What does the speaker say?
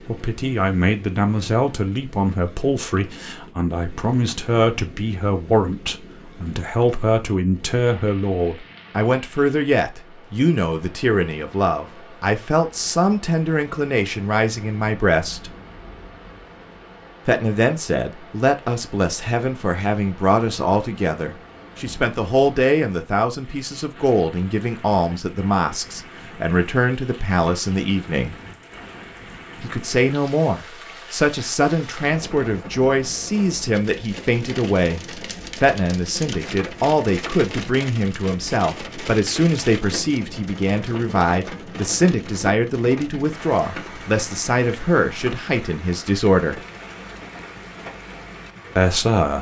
For pity I made the damosel to leap on her palfrey, and I promised her to be her warrant, and to help her to inter her lord. I went further yet. You know the tyranny of love. I felt some tender inclination rising in my breast. Fetnah then said, "Let us bless heaven for having brought us all together." She spent the whole day and the 1,000 pieces of gold in giving alms at the mosques, and returned to the palace in the evening. He could say no more. Such a sudden transport of joy seized him that he fainted away. Fetnah and the Syndic did all they could to bring him to himself, but as soon as they perceived he began to revive, the Syndic desired the lady to withdraw, lest the sight of her should heighten his disorder. Sir,